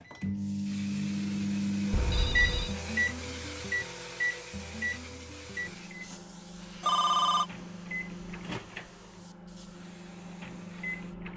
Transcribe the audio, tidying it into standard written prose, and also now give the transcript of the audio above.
(no speech)